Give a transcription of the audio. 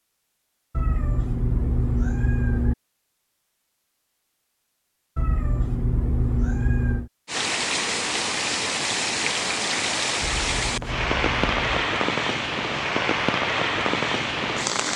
(no speech)